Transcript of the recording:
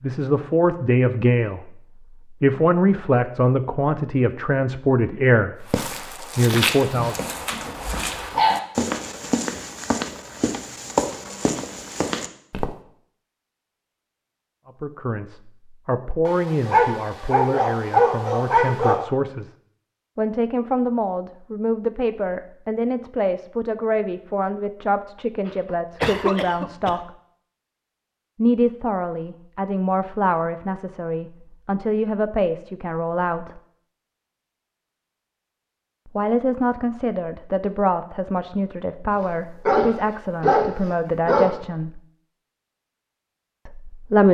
This is the 4th day of gale. If one reflects on the quantity of transported air, nearly 4,000. Upper currents are pouring into our polar area from more temperate sources. When taken from the mold, remove the paper and in its place put a gravy formed with chopped chicken giblets cooked in brown stock. Knead it thoroughly, adding more flour if necessary, until you have a paste you can roll out. While it is not considered that the broth has much nutritive power, it is excellent to promote the digestion.